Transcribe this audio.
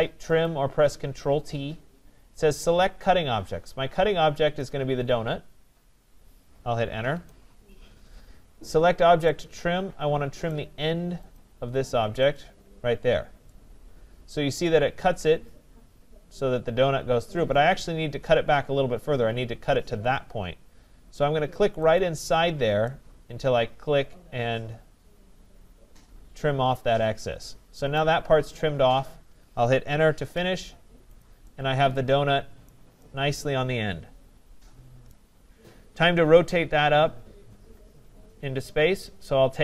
Type trim or press Control-T. It says select cutting objects. My cutting object is going to be the donut. I'll hit Enter. Select object to trim. I want to trim the end of this object right there. So you see that it cuts it so that the donut goes through, but I actually need to cut it back a little bit further. I need to cut it to that point. So I'm going to click right inside there until I click and trim off that excess. So now that part's trimmed off. I'll hit Enter to finish, and I have the donut nicely on the end. Time to rotate that up into space. So I'll take